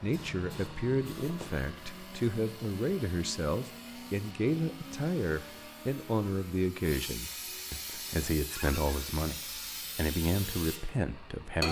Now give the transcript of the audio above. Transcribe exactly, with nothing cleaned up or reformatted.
Nature appeared in fact to have arrayed herself in gala attire in honor of the occasion, as he had spent all his money, and he began to repent of having